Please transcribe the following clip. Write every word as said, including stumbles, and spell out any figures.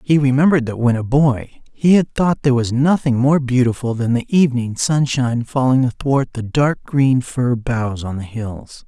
He remembered that when a boy, he had thought there was nothing more beautiful than the evening sunshine falling athwart the dark green fir boughs on the hills.